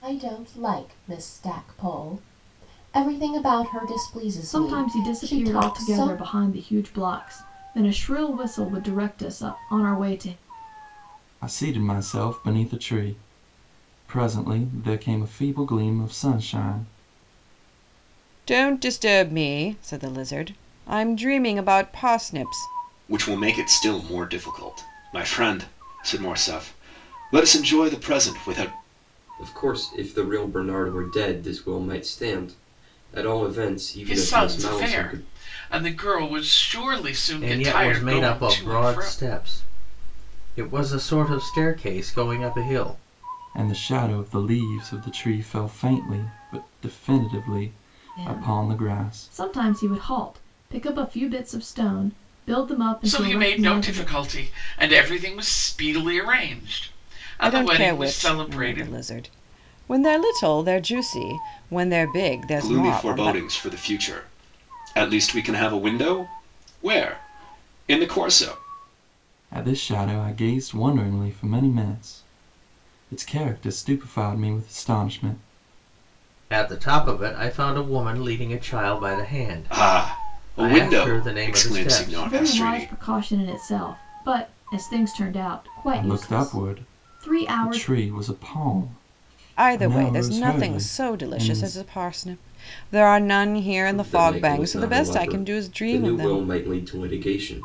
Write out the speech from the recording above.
I don't like Miss Stackpole. Everything about her displeases me. Sometimes he disappeared altogether behind the huge blocks. Then a shrill whistle would direct us on our way to him. I seated myself beneath a tree. Presently there came a feeble gleam of sunshine. "Don't disturb me," said the lizard. "I'm dreaming about parsnips." "Which will make it still more difficult. My friend," said Morcerf, "let us enjoy the present without—" Of course, if the real Bernard were dead, this will might stand. At all events, even his son's fair, and the girl would surely soon get tired of going to and fro. And yet was made up of broad steps. It was a sort of staircase going up a hill. And the shadow of the leaves of the tree fell faintly but definitively upon the grass. Sometimes he would halt, pick up a few bits of stone, build them up into a... So he made no difficulty, and everything was speedily arranged. And the wedding was celebrated. The lizard. When they're little, they're juicy. When they're big, there's gloomy forebodings for the future. At least we can have a window? Where? In the Corso. At this shadow I gazed wonderingly for many minutes. Its character stupefied me with astonishment. At the top of it I found a woman leading a child by the hand. "Ah, a window!" asked her the name exclaimed of the steps. Very wise precaution in itself, but, as things turned out, quite useless. I looked upward. 3 hours... The tree was a palm. Either way, there's nothing so delicious as a parsnip. There are none here in the fog bank, so the best I can do is dream of them. The new will might lead to litigation.